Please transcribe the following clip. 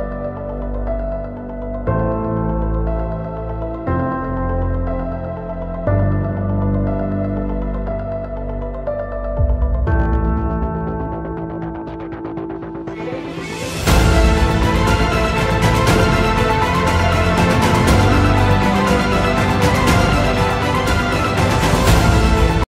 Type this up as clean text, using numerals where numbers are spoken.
(no speech)